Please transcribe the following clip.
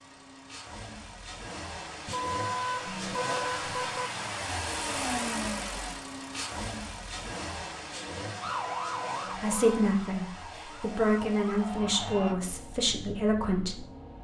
I said nothing. The broken and unfinished score was sufficiently eloquent.